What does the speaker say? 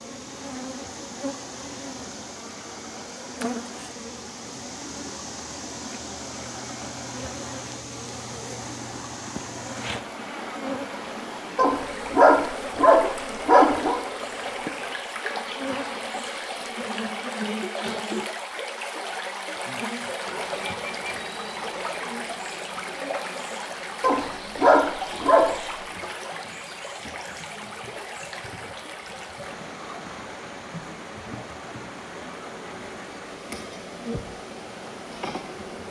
(no speech)